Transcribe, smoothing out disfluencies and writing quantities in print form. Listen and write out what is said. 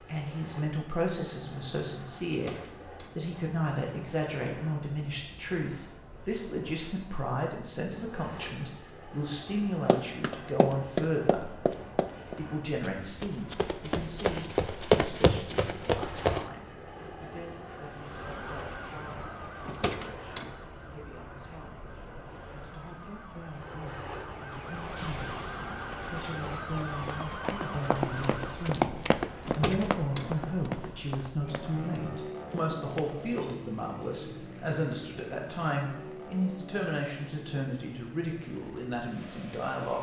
and his mental processes were so sincere that he could neither exaggerate nor diminish the truth. This legitimate pride and sense of accomplishment will stimulate you to go on further. It will generate steam. You can see, especially last time, the death of his adopted child was a pressure heavy on his mind. And to hold guilt there at once was a great thing, especially as there must still be a year to swim, and therefore some hope that she was not too late. Almost the whole field of the marvellous, as understood at that time, in his determination to turn it into ridicule in that amusing dialogue.